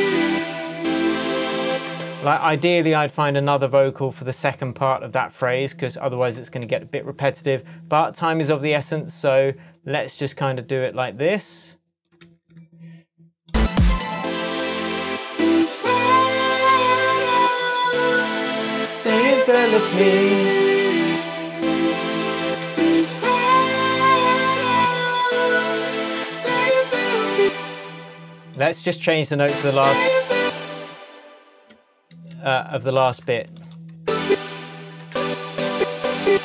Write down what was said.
Like, ideally I'd find another vocal for the second part of that phrase, because otherwise it's going to get a bit repetitive, but time is of the essence, so let's just kind of do it like this. They envelop me. Let's just change the notes of the last bit.